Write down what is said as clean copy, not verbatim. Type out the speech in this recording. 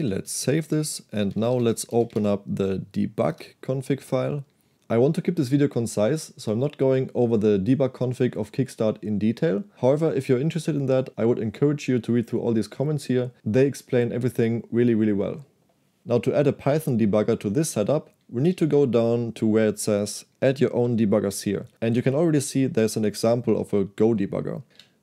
Let's save this, and now let's open up the debug config file. I want to keep this video concise, so I'm not going over the debug config of Kickstart in detail. However, if you're interested in that, I would encourage you to read through all these comments here. They explain everything really well. Now, to add a Python debugger to this setup, we need to go down to where it says add your own debuggers here. And you can already see there's an example of a Go debugger.